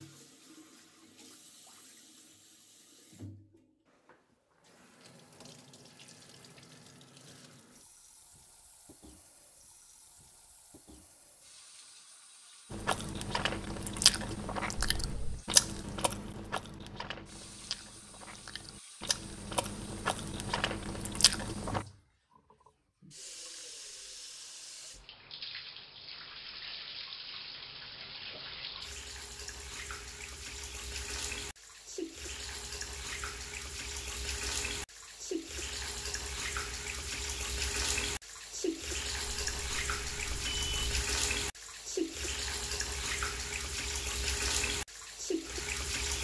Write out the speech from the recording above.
(no speech)